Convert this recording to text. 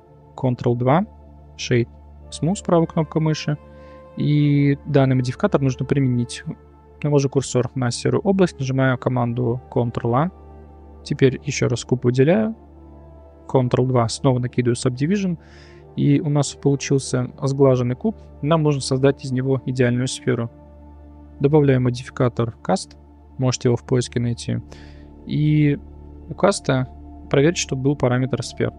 Ctrl-2, Shade Smooth, правой кнопкой мыши. И данный модификатор нужно применить. Навожу курсор на серую область, нажимаю команду Ctrl-A. Теперь еще раз куб выделяю. Ctrl-2, снова накидываю Subdivision. И у нас получился сглаженный куб. Нам нужно создать из него идеальную сферу. Добавляю модификатор Cast. Можете его в поиске найти. И у каста проверьте, чтобы был параметр Sphere.